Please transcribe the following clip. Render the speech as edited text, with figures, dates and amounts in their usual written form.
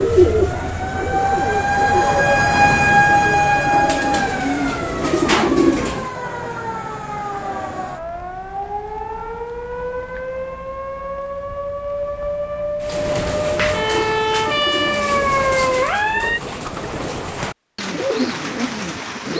(no speech)